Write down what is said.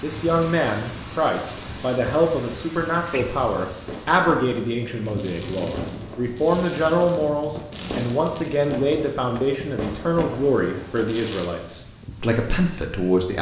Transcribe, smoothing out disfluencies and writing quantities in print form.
This young man, Christ, by the help of a supernatural power, abrogated the ancient Mosaic law, reformed the general morals, and once again laid the foundation of eternal glory for the Israelites. Like a panther towards the